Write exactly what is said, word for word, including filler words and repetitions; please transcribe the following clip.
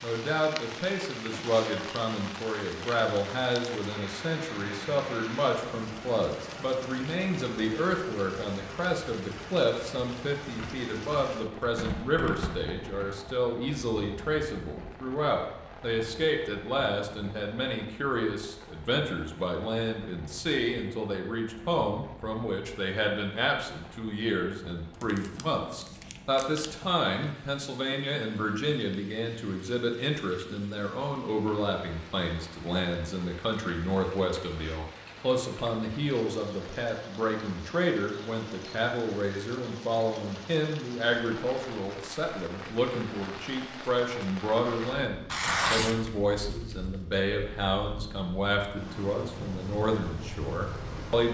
No doubt the face of this rugged promontory of gravel has, within a century, suffered much from floods, but the remains of the earthwork on the crest of the cliff, some fifty feet above the present river stage, are still easily traceable throughout. They escaped at last, and had many curious adventures by land and sea, until they reached home, from which they had been absent two years and three months. About this time, Pennsylvania and Virginia began to exhibit interest in their own overlapping claims to lands in the country northwest of the Ohio. Close upon the heels of the path-breaking trader went the cattle-raiser, and following him, the agricultural settler, looking for cheap, fresh, and broader land. Children's voices and the bay of hounds come wafted to us from the northern shore.